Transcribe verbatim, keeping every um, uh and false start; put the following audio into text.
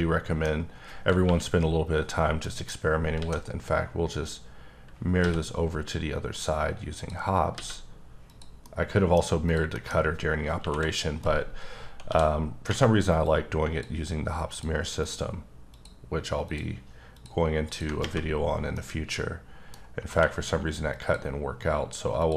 We recommend everyone spend a little bit of time just experimenting with. In fact, we'll just mirror this over to the other side using hops. I could have also mirrored the cutter during the operation, but um, for some reason I like doing it using the hops mirror system, which I'll be going into a video on in the future. In fact, for some reason that cut didn't work out, so I will